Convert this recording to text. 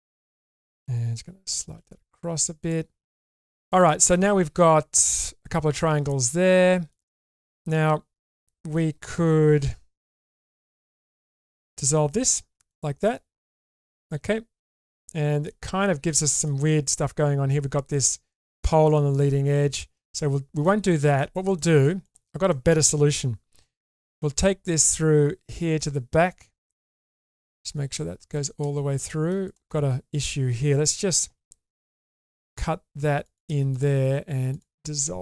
And it's going to slide that across a bit. All right, so now we've got a couple of triangles there. Now we could dissolve this like that. Okay. And it kind of gives us some weird stuff going on here. We've got this pole on the leading edge. So we won't do that. What we'll do, I've got a better solution. We'll take this through here to the back. Just make sure that goes all the way through. Got an issue here. Let's just cut that in there and dissolve.